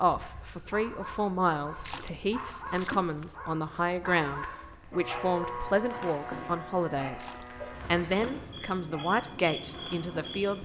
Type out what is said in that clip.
off for 3 or 4 miles to heaths and commons on the higher ground, which formed pleasant walks on holidays, and then comes the white gate into the fiord